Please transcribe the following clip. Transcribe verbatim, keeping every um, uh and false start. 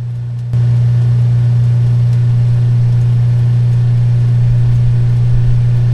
(no speech)